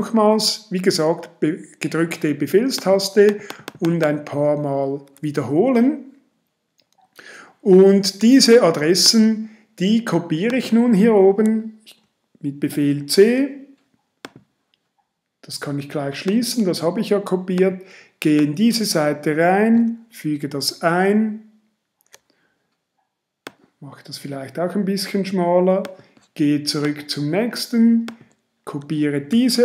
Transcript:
Nochmals, wie gesagt, gedrückte Befehlstaste und ein paar Mal wiederholen. Und diese Adressen, die kopiere ich nun hier oben mit Befehl C. Das kann ich gleich schließen, das habe ich ja kopiert. Gehe in diese Seite rein, füge das ein. Mache das vielleicht auch ein bisschen schmaler. Gehe zurück zum nächsten, kopiere diese